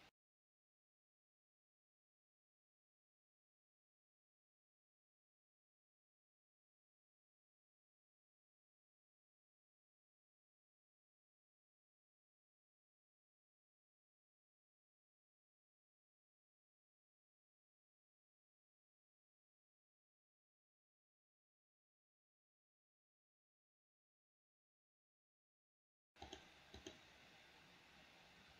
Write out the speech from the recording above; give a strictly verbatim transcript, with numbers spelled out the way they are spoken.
(no speech)